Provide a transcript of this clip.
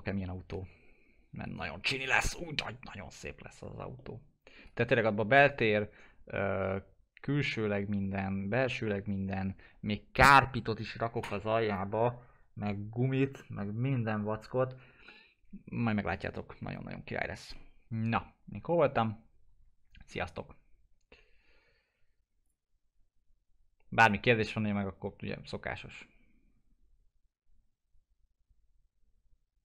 Milyen autó. Mert nagyon csini lesz, úgy nagyon szép lesz az autó. Tehát tényleg abban beltér, külsőleg minden, belsőleg minden, még kárpitot is rakok az aljába, meg gumit, meg minden vackot. Majd meglátjátok, nagyon-nagyon király lesz. Na, még hol voltam? Sziasztok! Bármi kérdés van, meg akkor ugye szokásos.